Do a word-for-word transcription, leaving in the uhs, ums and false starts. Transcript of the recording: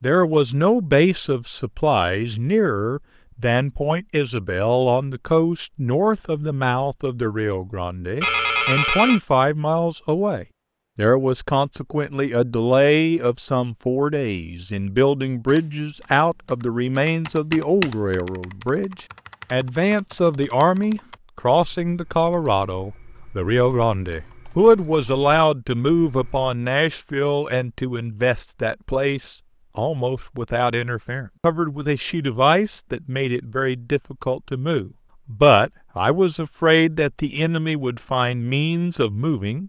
there was no base of supplies nearer than Point Isabel on the coast north of the mouth of the Rio Grande and twenty-five miles away. There was consequently a delay of some four days in building bridges out of the remains of the old railroad bridge. Advance of the army crossing the Colorado, the Rio Grande. Hood was allowed to move upon Nashville and to invest that place almost without interference, covered with a sheet of ice that made it very difficult to move. But I was afraid that the enemy would find means of moving